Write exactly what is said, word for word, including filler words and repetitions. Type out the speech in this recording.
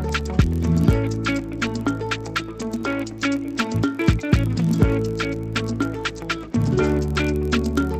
(no speech)